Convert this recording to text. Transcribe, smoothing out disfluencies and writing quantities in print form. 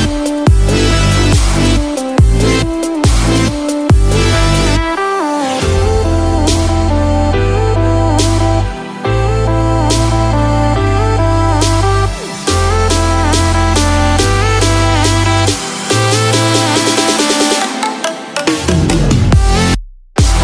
(no speech)